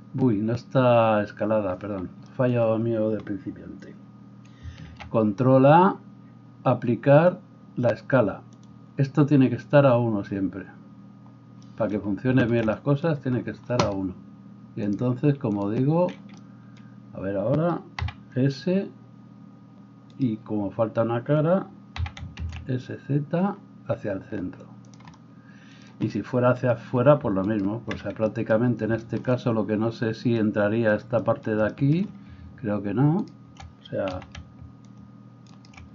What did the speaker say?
Uy, no está escalada, perdón. Fallo mío de principiante. Control A, aplicar la escala. Esto tiene que estar a 1 siempre. Para que funcionen bien las cosas tiene que estar a 1. Y entonces, como digo, a ver ahora, S, y como falta una cara, SZ hacia el centro. Y si fuera hacia afuera, pues lo mismo. Pues prácticamente en este caso lo que no sé si entraría esta parte de aquí, creo que no. O sea,